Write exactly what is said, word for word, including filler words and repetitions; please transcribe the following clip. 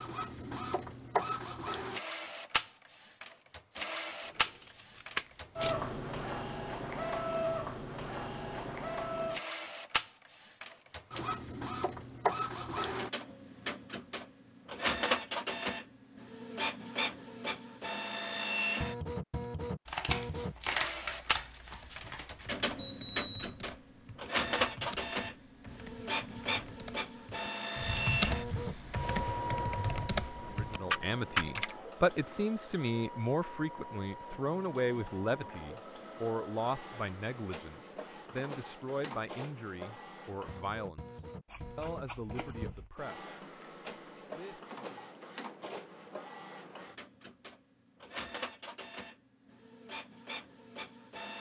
Amity, but it seems to me more frequently thrown away with levity, or lost by negligence, than destroyed by injury or violence, as well as the liberty of the press. This